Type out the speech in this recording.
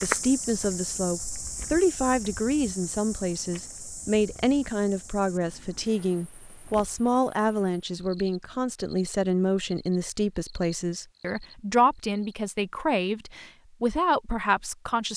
The steepness of the slope, 35 degrees in some places, made any kind of progress fatiguing, while small avalanches were being constantly set in motion in the steepest places. Dropped in because they craved, without perhaps consciously